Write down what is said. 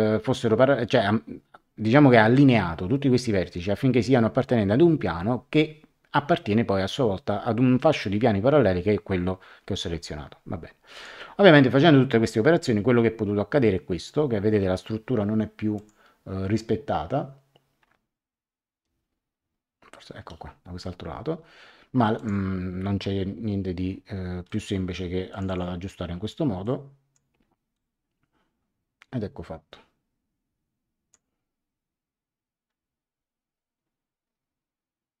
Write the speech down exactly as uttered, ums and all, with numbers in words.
eh, fossero, cioè, diciamo che ha allineato tutti questi vertici affinché siano appartenenti ad un piano che appartiene poi a sua volta ad un fascio di piani paralleli che è quello che ho selezionato. Va bene. Ovviamente facendo tutte queste operazioni quello che è potuto accadere è questo, che vedete la struttura non è più eh, rispettata, forse ecco qua, da quest'altro lato, ma mh, non c'è niente di eh, più semplice che andarlo ad aggiustare in questo modo, ed ecco fatto.